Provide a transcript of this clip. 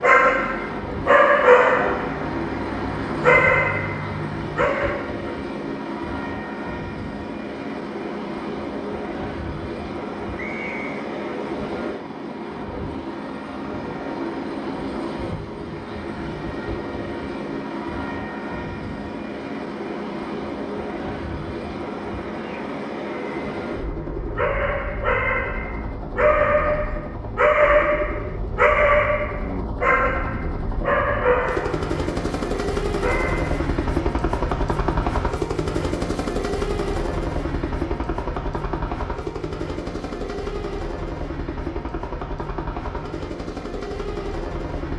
(no speech)